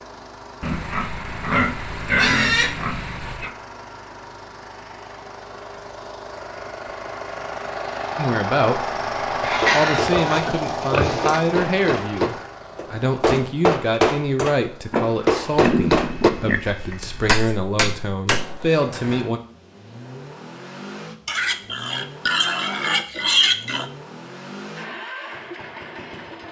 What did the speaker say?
We're about. All the same, I couldn't find hide or hair of you. I don't think you've got any right to call it salty, objected Springer in a low tone. Failed to meet one.